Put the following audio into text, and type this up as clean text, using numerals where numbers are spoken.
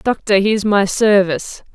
Doctor, here's my service.